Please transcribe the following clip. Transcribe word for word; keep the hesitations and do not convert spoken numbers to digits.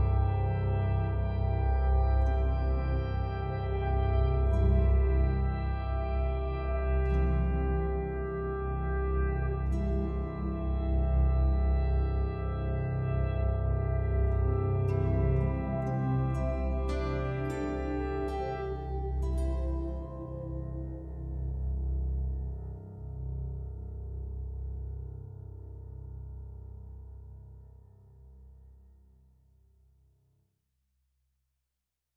(no speech)